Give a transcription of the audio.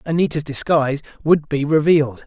Anita's disguise would be revealed.